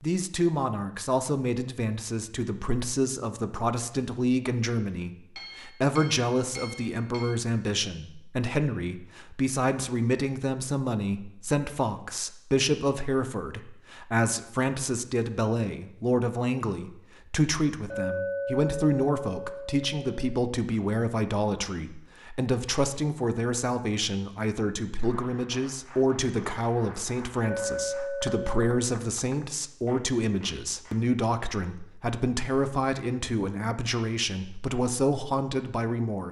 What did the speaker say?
These two monarchs also made advances to the princes of the Protestant League in Germany, ever jealous of the emperor's ambition, and Henry, besides remitting them some money, sent Fox, Bishop of Hereford, as Francis did Belay, Lord of Langley, to treat with them. He went through Norfolk, teaching the people to beware of idolatry, and of trusting for their salvation either to pilgrimages or to the cowl of St. Francis, to the prayers of the saints or to images. The new doctrine had been terrified into an abjuration, but was so haunted by remorse